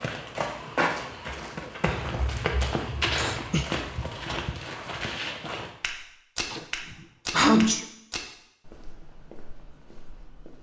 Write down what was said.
Ouch!